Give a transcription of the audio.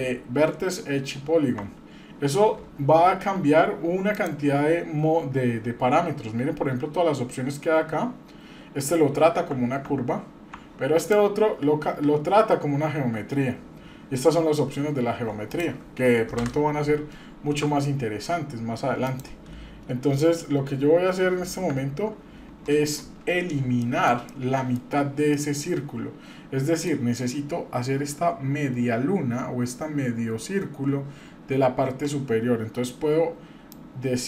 Vertex Edge Polygon. Eso va a cambiar una cantidad de parámetros. Miren, por ejemplo, todas las opciones que hay acá. Este lo trata como una curva, pero este otro lo trata como una geometría. Y estas son las opciones de la geometría, que de pronto van a ser mucho más interesantes más adelante. Entonces, lo que yo voy a hacer en este momento es eliminar la mitad de ese círculo. Es decir, necesito hacer esta media luna o esta medio círculo de la parte superior. Entonces puedo decir